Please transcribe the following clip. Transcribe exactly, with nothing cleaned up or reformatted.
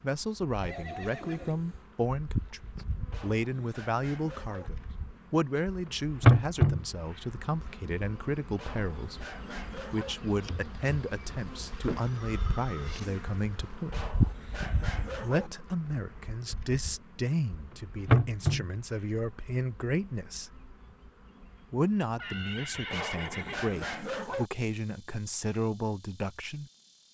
Vessels arriving directly from foreign countries, laden with valuable cargoes, would rarely choose to hazard themselves to the complicated and critical perils which would attend attempts to unlade prior to their coming to port. Let Americans disdain to be the instruments of European greatness. Would not the mere circumstance of freight occasion a considerable deduction?